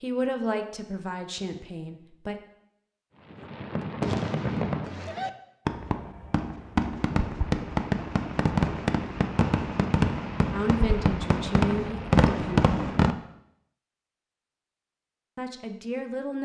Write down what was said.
He would have liked to provide champagne, but found vintage which he knew he could depend on. Such a dear little